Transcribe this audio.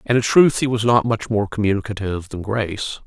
And in truth, he was not much more communicative than Grace.